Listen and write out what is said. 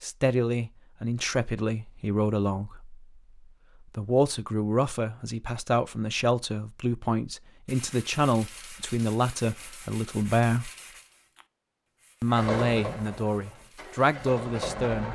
Steadily and intrepidly he rode along. The water grew rougher as he passed out from the shelter of Blue Point into the channel between the latter and Little Bear. The man lay in the dory, dragged over the stern